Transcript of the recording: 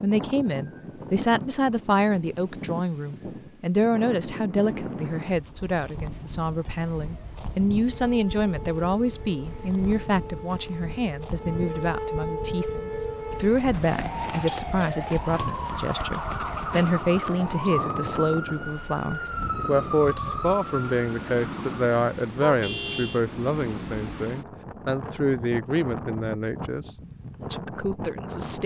When they came in, they sat beside the fire in the oak drawing room, and Darrow noticed how delicately her head stood out against the somber paneling, and mused on the enjoyment there would always be in the mere fact of watching her hands as they moved about among the tea things. She threw her head back, as if surprised at the abruptness of the gesture. Then her face leaned to his with the slow droop of a flower. Wherefore it is far from being the case that they are at variance through both loving the same thing, and through the agreement in their natures. Each of the Coulterns was